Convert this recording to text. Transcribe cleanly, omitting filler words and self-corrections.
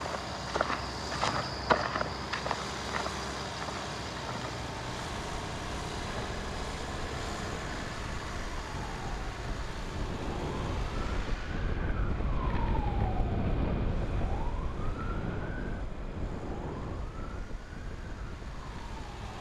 (no speech)